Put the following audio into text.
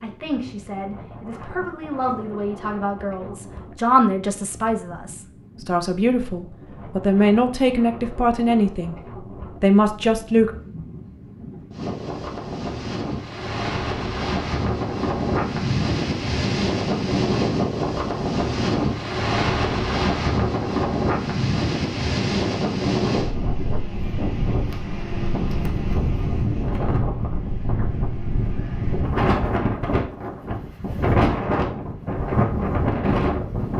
I think, she said, it is perfectly lovely the way you talk about girls. John there just despises us. Stars are beautiful, but they may not take an active part in anything. They must just look.